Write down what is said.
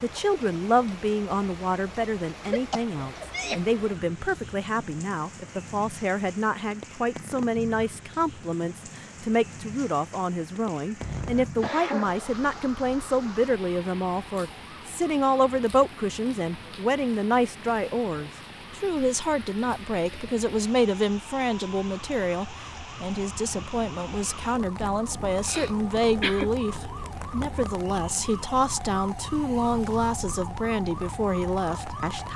The children loved being on the water better than anything else, and they would have been perfectly happy now if the false hare had not had quite so many nice compliments to make to Rudolph on his rowing, and if the white mice had not complained so bitterly of them all for sitting all over the boat cushions and wetting the nice dry oars. True, his heart did not break because it was made of infrangible material, and his disappointment was counterbalanced by a certain vague relief. Nevertheless, he tossed down 2 long glasses of brandy before he left.